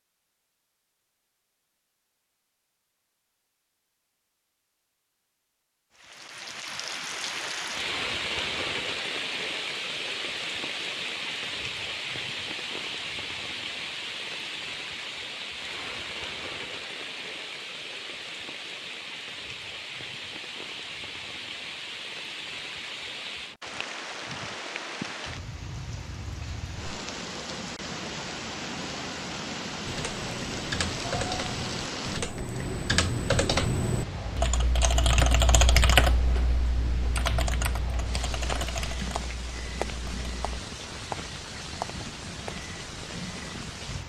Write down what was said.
(no speech)